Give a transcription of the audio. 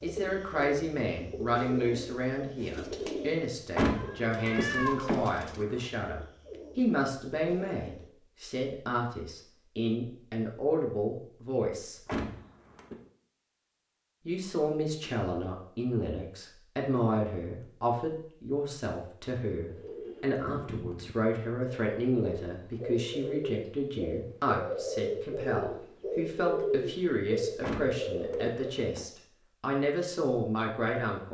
Is there a crazy man running loose around here? Ernestine Johanson inquired with a shudder. He must have been mad, said Artis in an audible voice. You saw Miss Challoner in Lennox, admired her, offered yourself to her, and afterwards wrote her a threatening letter because she rejected you? Oh, said Capel, who felt a furious oppression at the chest. I never saw my great-uncle